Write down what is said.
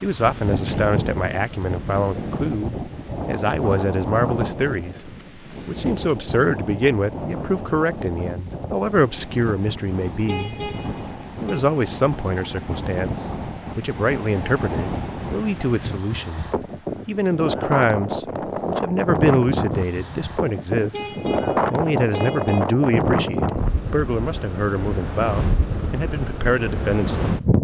He was often as astonished at my acumen in following a clew as I was at his marvelous theories, which seemed so absurd to begin with, yet proved correct in the end. However obscure a mystery may be, there is always some point or circumstance which, if rightly interpreted, will lead to its solution. Even in those crimes which have never been elucidated this point exists, only it has never been duly appreciated. The burglar must have heard her moving about, and had been prepared to defend himself.